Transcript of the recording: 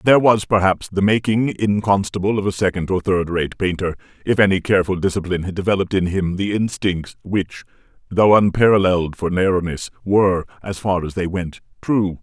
There was perhaps the making in Constable of a second or third-rate painter, if any careful discipline had developed in him the instincts which, though unparalleled for narrowness, were, as far as they went, true.